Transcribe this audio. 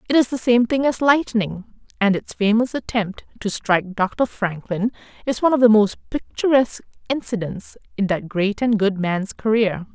It is the same thing as lightning, and its famous attempt to strike Dr. Franklin is one of the most picturesque incidents in that great and good man's career.